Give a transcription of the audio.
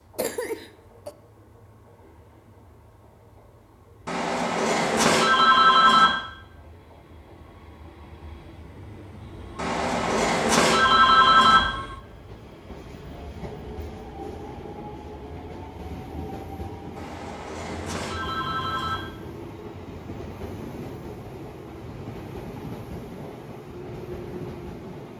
(no speech)